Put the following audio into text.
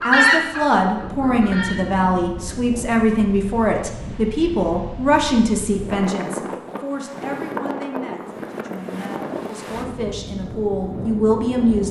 As the flood, pouring into the valley, sweeps everything before it, the people, rushing to seek vengeance, forced everyone they met to join animals or fish in a pool. You will be amused